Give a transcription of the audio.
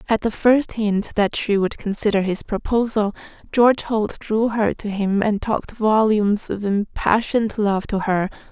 At the first hint that she would consider his proposal, George Holt drew her to him and talked volumes of impassioned love to her,